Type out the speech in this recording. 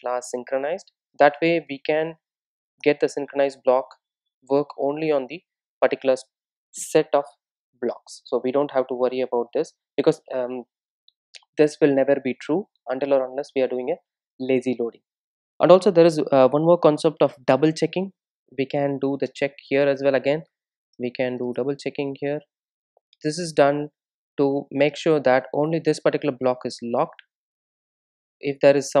class synchronized. That way we can get the synchronized block work only on the particular set of blocks. So we don't have to worry about this, because this will never be true until or unless we are doing a lazy loading. And also there is one more concept of double checking. We can do the check here as well. Again, we can do double checking here. This is done to make sure that only this particular block is locked. If there is